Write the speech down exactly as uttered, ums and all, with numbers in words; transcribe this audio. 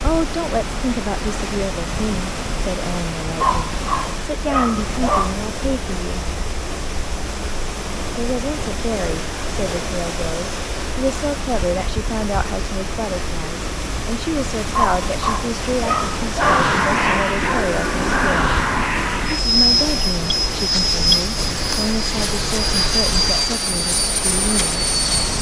Oh, don't let's think about disagreeable things, said Eleanor lightly. Sit down and be comfy and I'll pay for you. There was once a fairy, so the tale goes, who was so clever that she found out how to make butterflies, and she was so proud that she flew straight out to Peaceful to invent another fairy up in school. This is my bedroom, she continued, going aside the silken curtains that separated the two rooms.